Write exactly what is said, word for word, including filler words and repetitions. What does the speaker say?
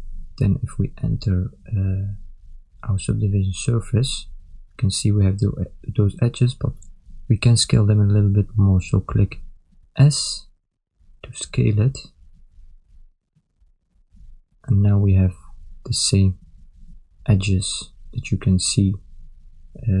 Then if we enter uh, our subdivision surface, you can see we have the, those edges, but we can scale them a little bit more. So click S to scale it, and now we have the same edges that you can see uh,